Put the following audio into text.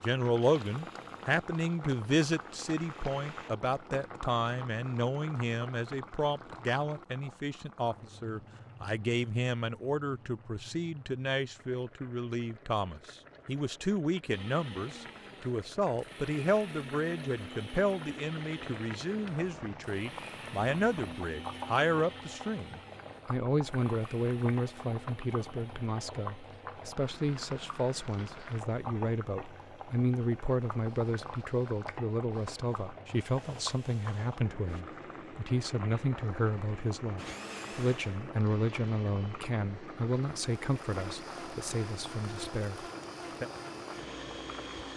General Logan, happening to visit City Point about that time and knowing him as a prompt, gallant, and efficient officer, I gave him an order to proceed to Nashville to relieve Thomas. He was too weak in numbers to assault, but he held the bridge and compelled the enemy to resume his retreat by another bridge higher up the stream. I always wonder at the way rumors fly from Petersburg to Moscow, especially such false ones as that you write about. I mean the report of my brother's betrothal to the little Rostova. She felt that something had happened to him, but he said nothing to her about his love. Religion, and religion alone, can, I will not say comfort us, but save us from despair.